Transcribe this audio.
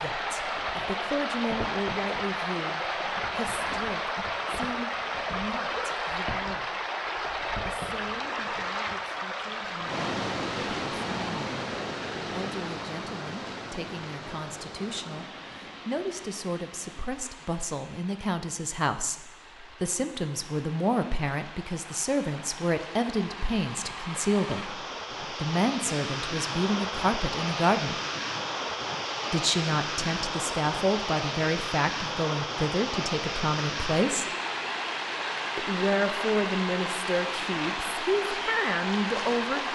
Yet, if the clergyman were rightly viewed, his strength seemed not divided. The same that all its features and elderly gentlemen, taking their constitutional, noticed a sort of suppressed bustle in the Countess's house. The symptoms were the more apparent because the servants were at evident pains to conceal them. The manservant was beating a carpet in the garden. Did she not tempt the scaffold by the very fact of going thither to take a prominent place? Wherefore the minister keeps his hand over